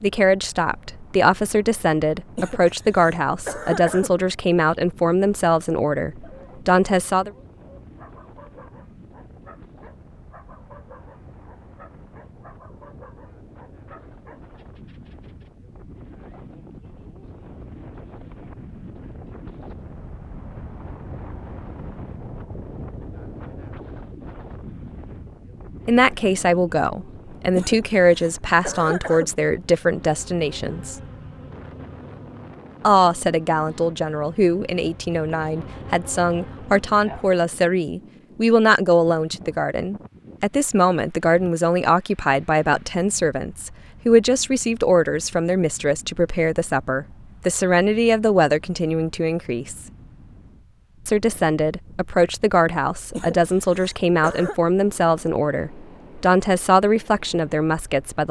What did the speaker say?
The carriage stopped. The officer descended, approached the guardhouse. A dozen soldiers came out and formed themselves in order. Dantes saw the... In that case, I will go. And the two carriages passed on towards their different destinations. Ah, said a gallant old general who, in 1809, had sung Partons pour la Syrie, we will not go alone to the garden. At this moment, the garden was only occupied by about 10 servants, who had just received orders from their mistress to prepare the supper, the serenity of the weather continuing to increase. The officer descended, approached the guardhouse. A dozen soldiers came out and formed themselves in order. Dantes saw the reflection of their muskets by the